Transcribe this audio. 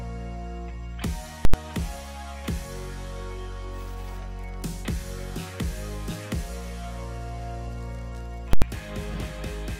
(no speech)